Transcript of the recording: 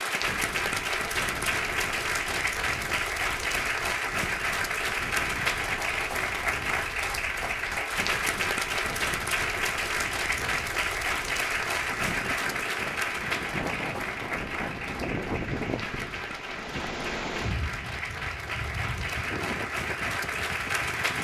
(no speech)